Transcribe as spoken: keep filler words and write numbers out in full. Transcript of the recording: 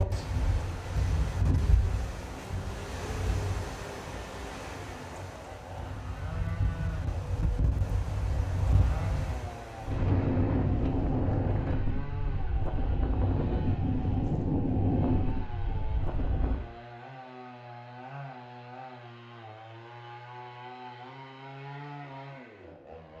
(no speech)